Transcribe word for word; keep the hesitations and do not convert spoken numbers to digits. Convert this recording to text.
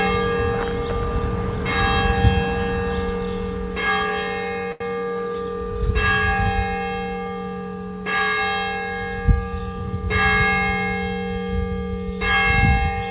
(no speech)